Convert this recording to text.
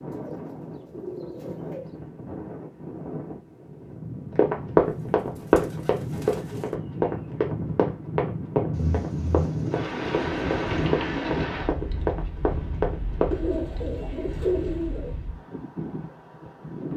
(no speech)